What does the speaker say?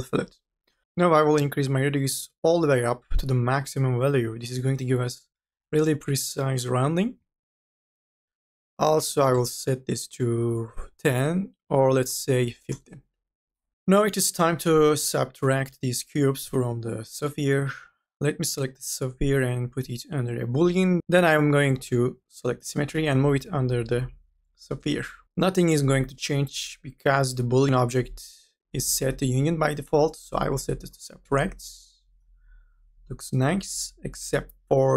fillet. Now I will increase my radius all the way up to the maximum value. This is going to give us really precise rounding. Also, I will set this to 10 or let's say 15. Now it is time to subtract these cubes from the sphere. Let me select the sphere and put it under a boolean. Then I'm going to select symmetry and move it under the sphere. Nothing is going to change because the boolean object is set to union by default. So I will set this to subtract. Looks nice, except for